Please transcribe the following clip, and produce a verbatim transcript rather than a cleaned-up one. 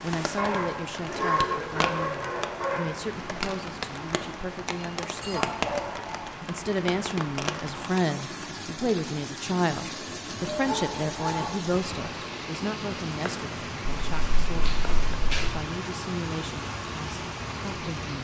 When I saw you at your chateau at Laverne, you made certain proposals to me which you perfectly understood. Instead of answering me as a friend, you played with me as a child. The friendship, therefore, that you boast of was not broken yesterday by a shock of sorrow, but by your dissimulation in the past. Part with me.